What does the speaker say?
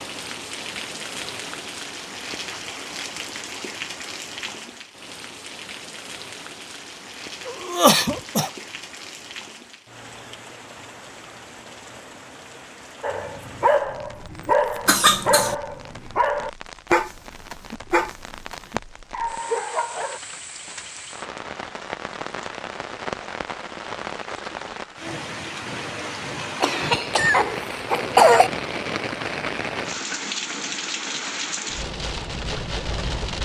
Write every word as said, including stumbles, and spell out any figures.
(no speech)